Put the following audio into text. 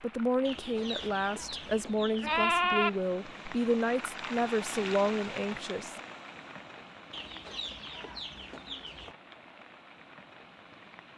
But the morning came at last, as mornings blessedly will, be the nights never so long and anxious.